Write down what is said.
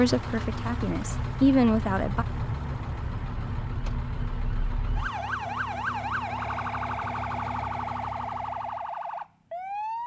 of perfect happiness, even without it.